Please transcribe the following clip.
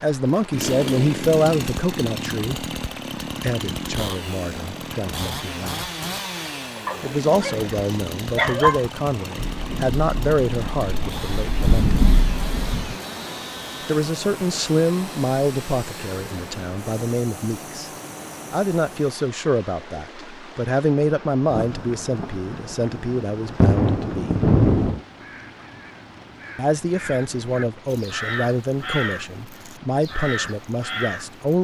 As the monkey said when he fell out of the coconut tree, added Charlie Marden, trying to make me laugh. It was also well known that the widow Conway had not buried her heart with the late Lamenta. There was a certain slim, mild apothecary in the town by the name of Meeks. I did not feel so sure about that, but having made up my mind to be a centipede I was bound to be. As the offense is one of omission rather than commission, my punishment must rest only